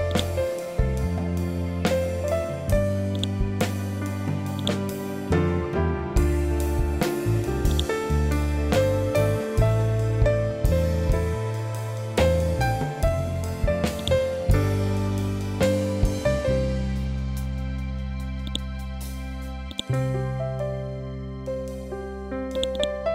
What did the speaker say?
(no speech)